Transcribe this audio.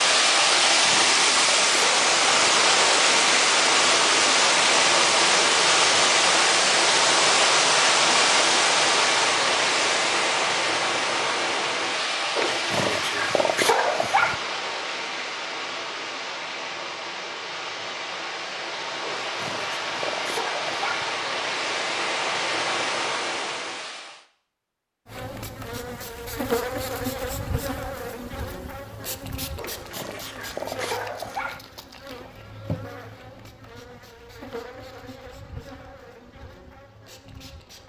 (no speech)